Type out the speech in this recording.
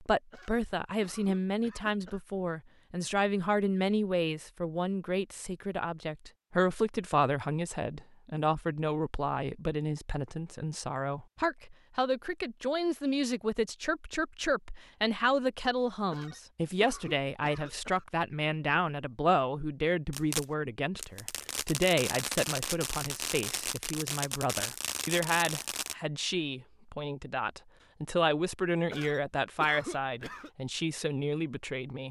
But, Bertha, I have seen him many times before, and striving hard in many ways for one great sacred object." Her afflicted father hung his head, and offered no reply but in his penitence and sorrow. "Hark! How the cricket joins the music with its chirp, chirp, chirp, and how the kettle hums." If yesterday I'd have struck that man down at a blow who dared to breathe a word against her, today I'd set my foot upon his face if he was my brother. Either had she, pointing to Dot, until I whispered in her ear at that fireside, and she so nearly betrayed me.